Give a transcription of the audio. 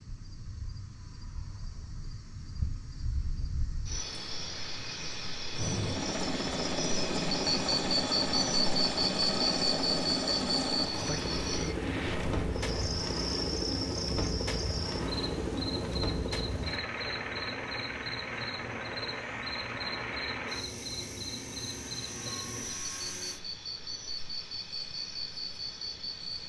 (no speech)